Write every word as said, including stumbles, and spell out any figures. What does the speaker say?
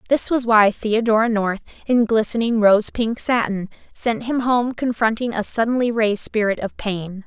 This was why Theodora North, in glistening rose-pink satin, sent him home confronting a suddenly raised spirit of pain.